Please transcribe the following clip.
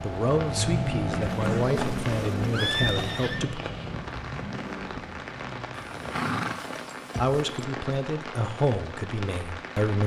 The row of sweet peas that my wife had planted near the cabin helped to... Flowers could be planted, a home could be made. I remember